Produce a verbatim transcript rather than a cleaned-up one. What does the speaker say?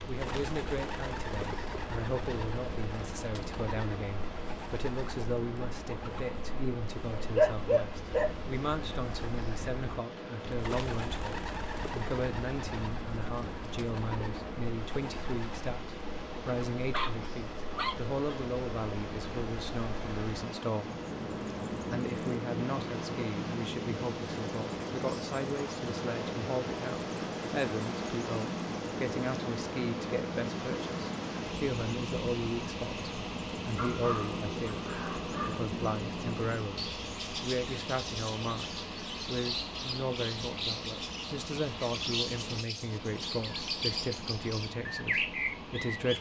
We have risen a great height today, and I hope it will not be necessary to go down again, but it looks as though we must dip a bit even to go to the southwest. We marched on till nearly seven o'clock after a long lunch halt, and covered nineteen and a half geomiles, nearly twenty-three staps, rising eight hundred feet. The whole of the lower valley is full with snow from the recent storm, and if we had not had ski we should be hopelessly cold. We got sideways to the sledge and hauled it down, Evans, P O, getting out of his ski to get best purchase. Feeling is the only weak spot, and he only, I think, because blind temporarily. We are just starting our march, with no very hopes outlook. Just as I thought we were in for making a great score, this difficulty overtakes us. It is dreadful